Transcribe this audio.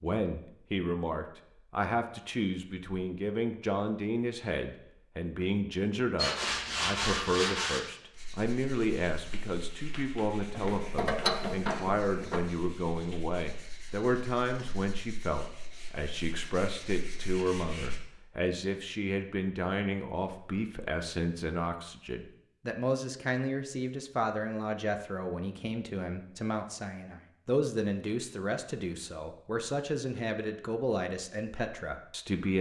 "When," he remarked, "I have to choose between giving John Dene his head and being gingered up, I prefer the first. I merely asked because 2 people on the telephone inquired when you were going away. There were times when she felt, as she expressed it to her mother, as if she had been dining off beef essence and oxygen." That Moses kindly received his father-in-law Jethro when he came to him to Mount Sinai. Those that induced the rest to do so were such as inhabited Gobolitis and Petra, to be